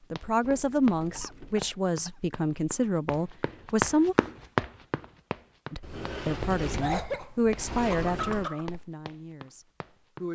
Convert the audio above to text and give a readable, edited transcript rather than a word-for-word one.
The progress of the monks, which was become considerable, was somewhat their partisan, who expired after a reign of 9 years.